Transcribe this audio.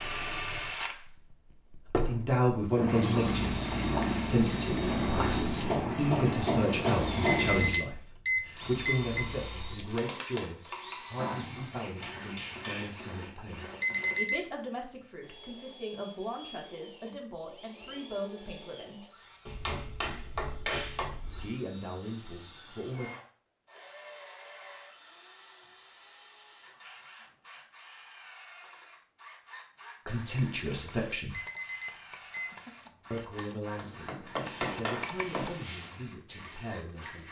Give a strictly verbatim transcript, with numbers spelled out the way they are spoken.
but endowed with one of those natures, sensitive, passive, eager to search out and challenge life, which bring their possessors some great joys, hardly to be balanced against the dire sin of pain. A bit of domestic fruit consisting of blonde tresses, a dimple, and three bows of pink ribbon. He and Dalrymple were almost... contemptuous affection. Circle of a landscape, their return upon his visit to the pair in their country.